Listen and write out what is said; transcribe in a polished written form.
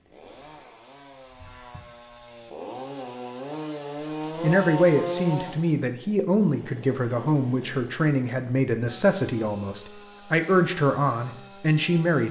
In every way it seemed to me that he only could give her the home which her training had made a necessity almost. I urged her on, and she married